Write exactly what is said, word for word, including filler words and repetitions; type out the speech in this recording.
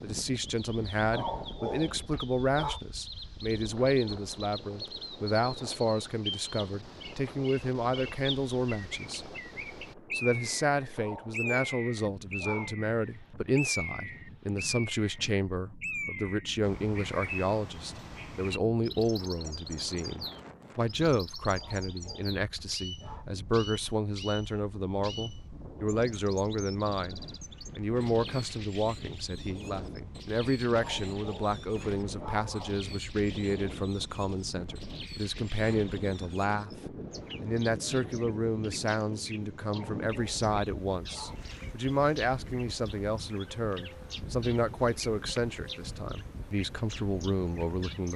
the deceased gentleman had, with inexplicable rashness, made his way into this labyrinth, without, as far as can be discovered, taking with him either candles or matches, so that his sad fate was the natural result of his own temerity. But inside, in the sumptuous chamber of the rich young English archaeologist, there was only old Rome to be seen. "By Jove," cried Kennedy, in an ecstasy, as Burger swung his lantern over the marble, "your legs are longer than mine, and you are more accustomed to walking," said he, laughing. In every direction were the black openings of passages which radiated from this common center. But his companion began to laugh, and in that circular room the sounds seemed to come from every side at once. "Would you mind asking me something else in return? Something not quite so eccentric this time?" He's comfortable room overlooking the